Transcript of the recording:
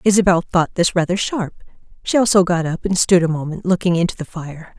Isabel thought this rather sharp. She also got up and stood a moment looking into the fire.